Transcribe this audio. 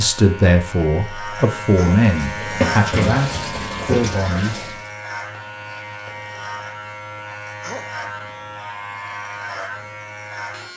consisted therefore of 4 men. After that, 4 bodies